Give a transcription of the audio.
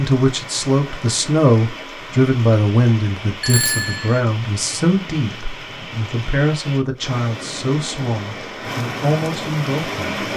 to which it sloped, the snow, driven by the wind into the depths of the ground, was so deep, in comparison with a child so small, that it almost engulfed him.